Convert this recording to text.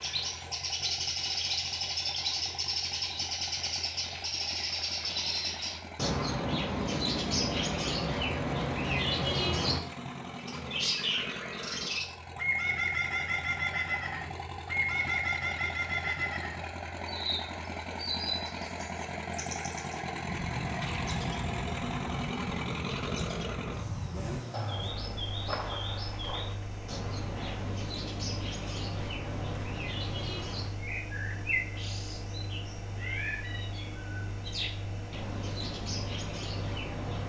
(no speech)